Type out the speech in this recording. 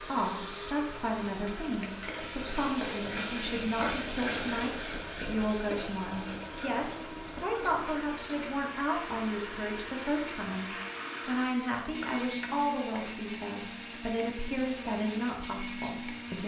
Ah, that's quite another thing. The promise is that you should not be killed tonight, but you will go tomorrow. Yes, but I thought perhaps you had worn out all your courage the first time. When I am happy, I wish all the world to be so, but it appears that is not possible.